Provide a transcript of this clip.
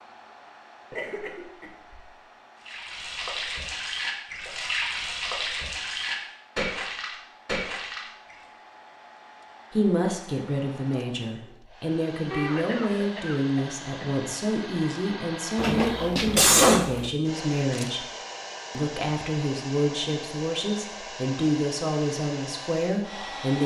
He must get rid of the Major, and there could be no way of doing this at once so easy and so open to occupation as marriage. Look after his lordship's horses, and do this always on the square, and